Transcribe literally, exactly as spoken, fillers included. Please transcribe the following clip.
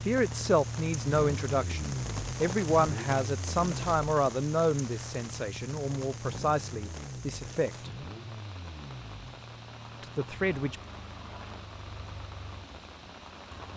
Fear itself needs no introduction. Everyone has at some time or other known this sensation, or more precisely, this effect. The thread which